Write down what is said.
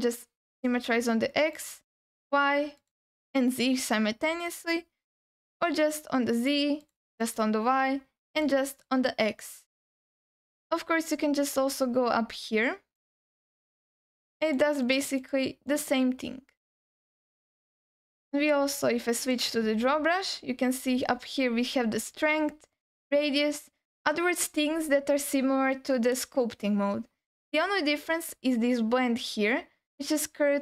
just symmetrize on the X, Y, and Z simultaneously, or just on the Z, just on the Y, and just on the X. Of course, you can just also go up here. It does basically the same thing. We also, if I switch to the draw brush, you can see up here we have the strength, radius, other words, things that are similar to the sculpting mode. The only difference is this blend here, which is